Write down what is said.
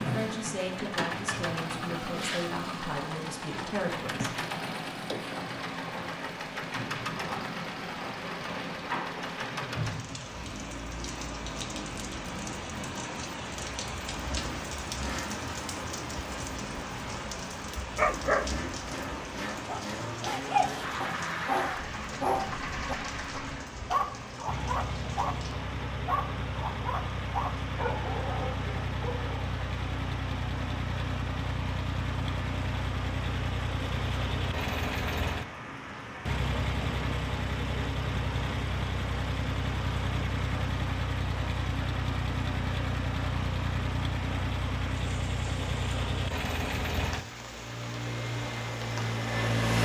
legislate to hold custodians who report staying occupied in the disputed territories.